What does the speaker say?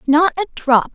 Not a drop.